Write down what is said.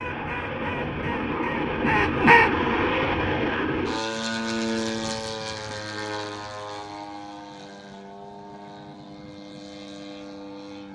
(no speech)